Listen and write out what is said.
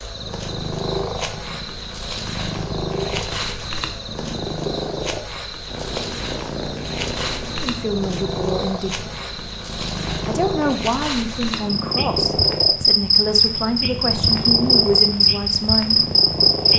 You feel miserable indeed. I don't know why you think I'm cross, said Nicholas, replying to the question he knew was in his wife's mind.